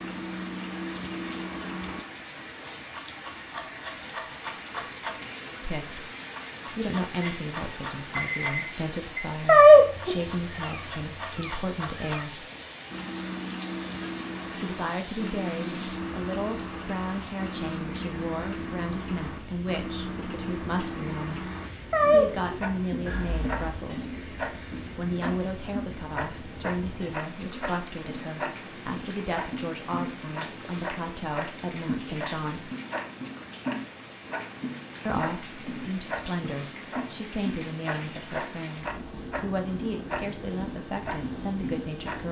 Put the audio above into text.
Okay. You don't know anything about business, my dear, answered the sire, shaking his head with an important air. He desired to be buried with a little brown hair chain which he wore round his neck, and which, if the truth must be known, he had got from Amelia's maid at Brussels, when the young widow's hair was cut off, during the fever which prostrated her after the death of George Osborne on the plateau at Mount St. John. Off into splendour, she fainted in the arms of her friend, who was indeed scarcely less affected than the good-natured girl.